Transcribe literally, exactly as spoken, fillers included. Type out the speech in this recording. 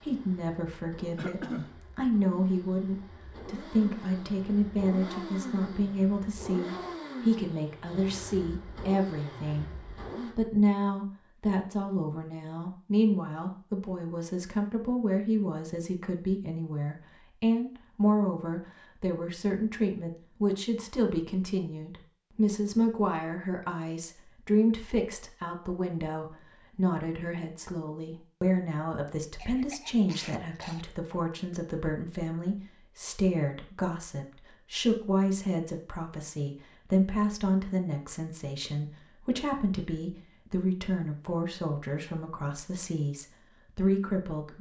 He'd never forgive it. I know he wouldn't. To think I'd taken advantage of his not being able to see. He could make others see everything. But now, that's all over now." Meanwhile, the boy was as comfortable where he was as he could be anywhere, and, moreover, there was certain treatment which should still be continued. Missus McGuire, her eyes dream fixed out the window, nodded her head slowly. Aware now of the stupendous change that had come to the fortunes of the Burton family, stared, gossiped, shook wise heads of prophecy, then passed on to the next sensation, which happened to be the return of four soldiers from across the seas, three crippled